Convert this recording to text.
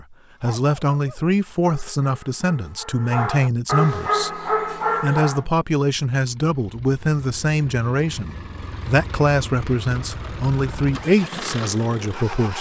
has left only 3/4 enough descendants to maintain its numbers. And as the population has doubled within the same generation, that class represents only 3/8 as large a proportion